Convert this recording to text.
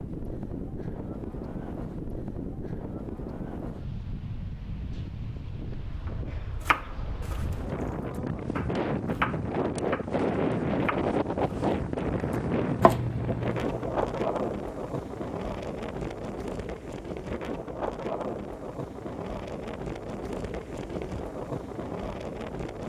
(no speech)